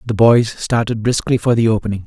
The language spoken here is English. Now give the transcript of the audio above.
The boys started briskly for the opening.